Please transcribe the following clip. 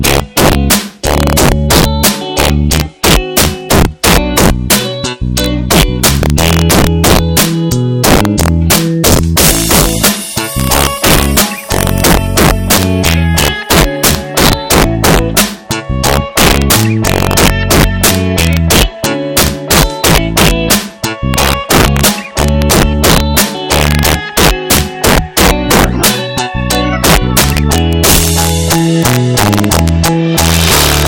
(no speech)